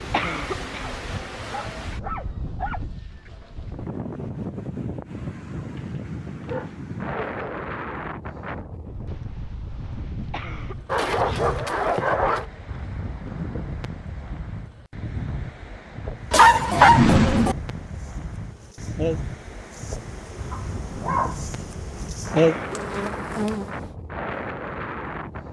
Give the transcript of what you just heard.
Hey.